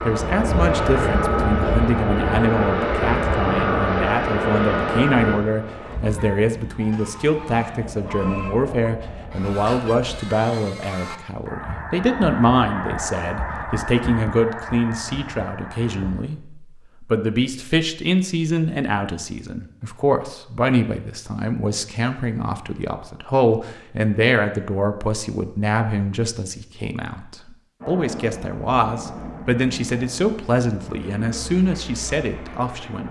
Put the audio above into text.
There's as much difference between the hunting of an animal of the cat kind and that of one of the canine order as there is between the skilled tactics of German warfare and the wild rush to battle of Arab cavalry. They did not mind, they said, his taking a good clean sea trout occasionally. But the beast fished in season and out of season. Of course, Bunny by this time was scampering off to the opposite hole, and there at the door Pussy would nab him just as he came out. Always guessed I was, but then she said it so pleasantly, and as soon as she said it, off she went.